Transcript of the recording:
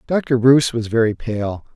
Dr. Bruce was very pale.